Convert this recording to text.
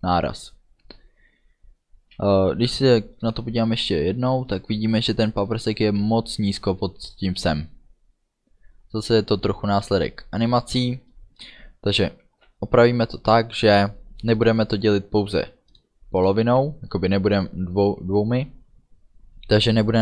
náraz. Když se na to podíváme ještě jednou, tak vidíme, že ten paprsek je moc nízko pod tím psem. Zase je to trochu následek animací, takže opravíme to tak, že nebudeme to dělit pouze polovinou, jakoby nebudeme dvoumi, takže nebudeme